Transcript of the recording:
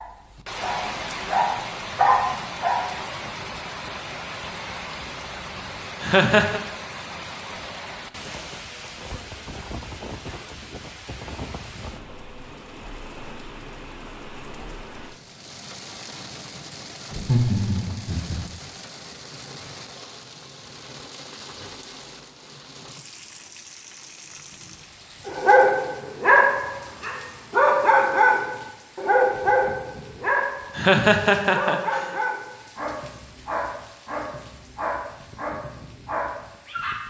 (no speech)